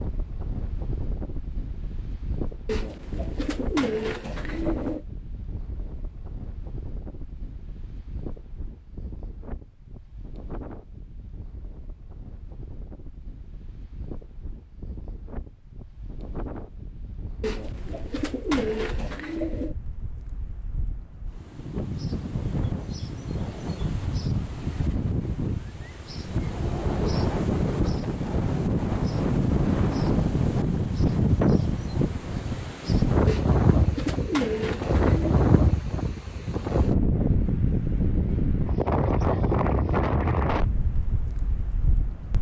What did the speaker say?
(no speech)